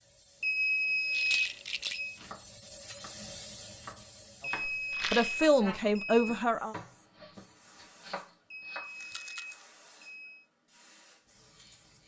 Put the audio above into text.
But a film came over her eyes.